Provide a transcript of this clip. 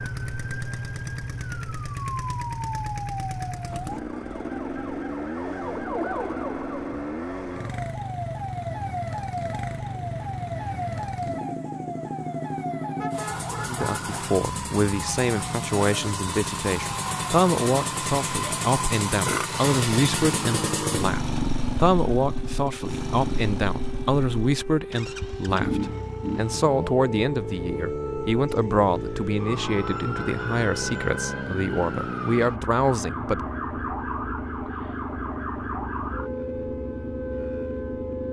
With the same infatuations and vegetation. Tom walked thoughtfully up and down. Others whispered and laughed. Tom walked thoughtfully up and down. Others whispered and laughed. And so, toward the end of the year, he went abroad to be initiated into the higher secrets of the Order. We are browsing, but